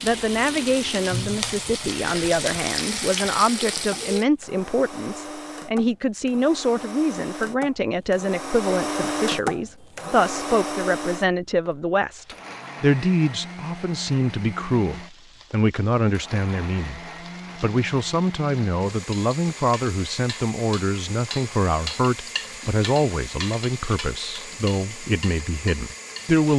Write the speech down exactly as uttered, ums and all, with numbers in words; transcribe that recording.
That the navigation of the Mississippi, on the other hand, was an object of immense importance, and he could see no sort of reason for granting it as an equivalent to the fisheries. Thus spoke the representative of the West. Their deeds often seem to be cruel, and we cannot understand their meaning. But we shall sometime know that the loving Father who sent them orders nothing for our hurt, but has always a loving purpose, though it may be hidden. There will